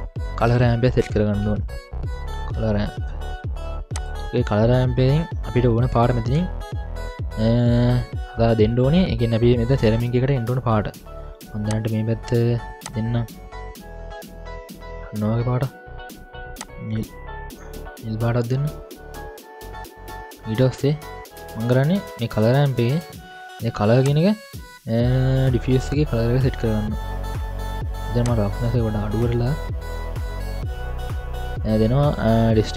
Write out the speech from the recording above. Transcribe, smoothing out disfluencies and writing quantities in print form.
Colour ramp එක set කරගන්න ඕනේ. Colour ramp. ඒ කලර් රෑම්ප් එකෙන් අපිට ඕන පාට මෙතනින් හදා දෙන්න ඕනේ. ඒ කියන්නේ අපි මෙතන සෙරමික් එකට එන්න ඕන පාට. මම දැනට මේ පැත්ත දෙන්නම්. නෝගේ පාට. නිල් පාටක් දෙන්න. ඊට පස්සේ මම කරන්නේ මේ කලර් රෑම්ප් එකේ මේ කලර් කියන එක ඩිෆියුස් එකේ කලර් එක සෙට් කරගන්න. දැන් මම රෆ්නස් එක වඩා අඩු කරලා දෙනවා